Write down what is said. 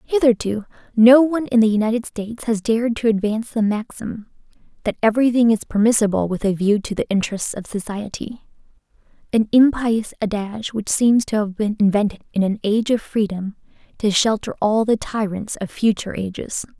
Hitherto, no one in the United States has dared to advance the maxim that everything is permissible with a view to the interests of society. An impious adage which seems to have been invented in an age of freedom to shelter all the tyrants of future ages.